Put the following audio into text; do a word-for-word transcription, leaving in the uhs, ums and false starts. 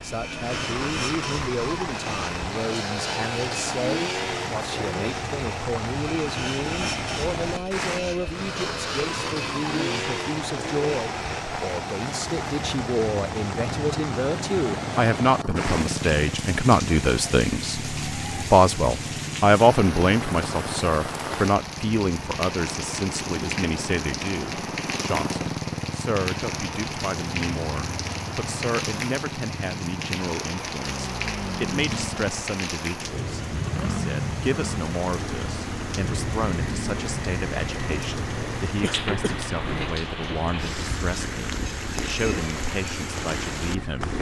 Such had been even the olden time Rome's hammered so, was she a matron of Cornelia's womb, or the light air of Egypt's graceful feeling profuse of joy, or gainst it did she war, inveterate in virtue? I have not been upon the stage, and cannot do those things. Boswell. I have often blamed myself, sir, for not feeling for others as sensibly as many say they do. Johnson. Sir, don't be duped by them anymore. But, sir, it never can have any general influence. It may distress some individuals. He said, give us no more of this, and was thrown into such a state of agitation that he expressed himself in a way that alarmed and distressed me. He showed an impatience that I should leave him,